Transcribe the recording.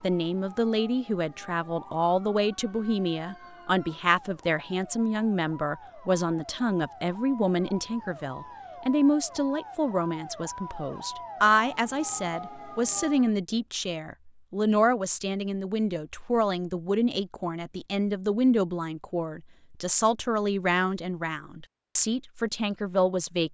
the name of the lady who had traveled all the way to Bohemia on behalf of their handsome young member was on the tongue of every woman in Tankerville, and a most delightful romance was composed. I, as I said, was sitting in the deep chair. Lenora was standing in the window, twirling the wooden acorn at the end of the window-blind cord desultorily round and round. The seat for Tankerville was vacant.